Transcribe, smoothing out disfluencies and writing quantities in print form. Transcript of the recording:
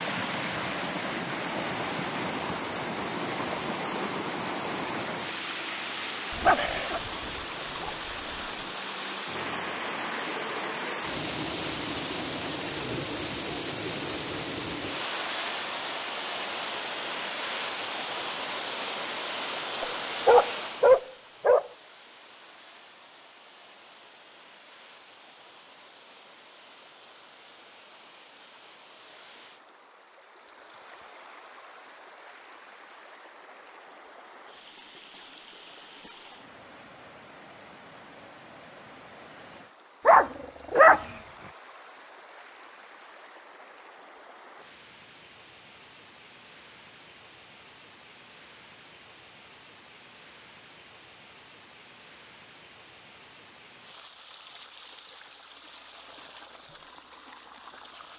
(no speech)